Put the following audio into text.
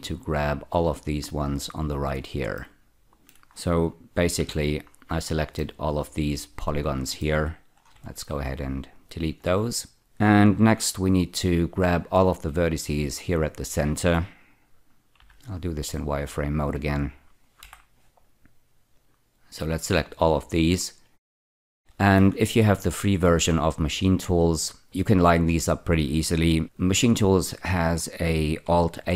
to grab all of these ones on the right here. So basically I selected all of these polygons here. Let's go ahead and delete those. And next we need to grab all of the vertices here at the center. I'll do this in wireframe mode again. So let's select all of these. And if you have the free version of Machine Tools, you can line these up pretty easily. Machine Tools has a Alt-A